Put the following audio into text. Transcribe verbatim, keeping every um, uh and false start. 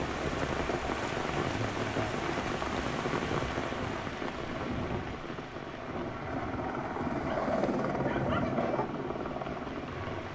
(no speech)